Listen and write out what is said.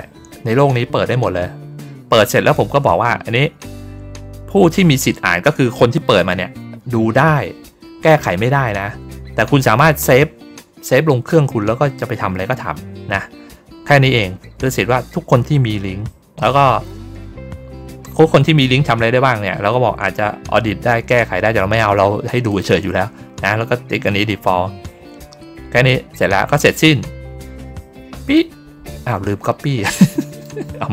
ในโลกนี้เปิดได้หมดเลยเปิดเสร็จแล้วผมก็บอกว่าอันนี้ผู้ที่มีสิทธิ์อ่านก็คือคนที่เปิดมาเนี่ยดูได้แก้ไขไม่ได้นะแต่คุณสามารถเซฟลงเครื่องคุณแล้วก็จะไปทำอะไรก็ทำนะแค่นี้เองด้วยสิทธิ์ว่าทุกคนที่มีลิงก์แล้วก็คนที่มีลิงก์ทำอะไรได้บ้างเนี่ยเราก็บอกอาจจะออดิตได้แก้ไขได้แต่เราไม่เอาเราให้ดูเฉยอยู่แล้วนะแล้วก็ติ๊กอันนี้ default แค่นี้เสร็จแล้วก็เสร็จสิ้นปิ๊อ้าวลืม copy